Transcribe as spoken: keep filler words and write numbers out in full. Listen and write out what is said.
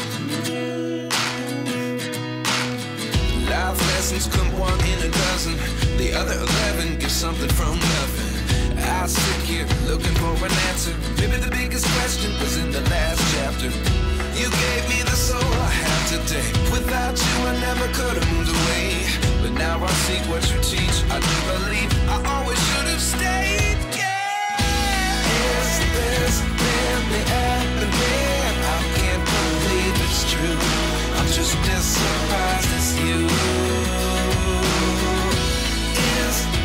Life lessons come one in a dozen. The other eleven get something from nothing. I sit here looking for an answer. Maybe the biggest question was in the last chapter. You gave me the soul I have today. Without you I never could have moved away. But now I seek what you teach. I do believe I always should have stayed. Yeah. Is this really happening? I can't believe it's true. I'm just as surprised as you.